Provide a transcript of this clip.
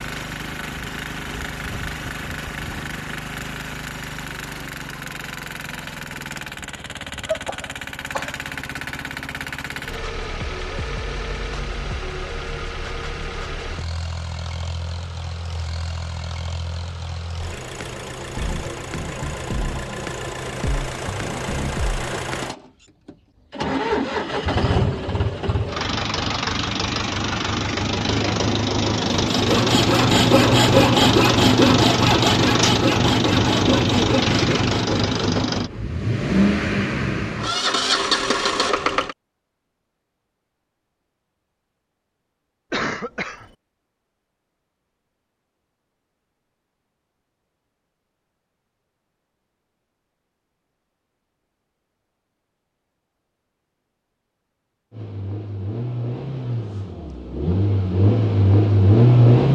(no speech)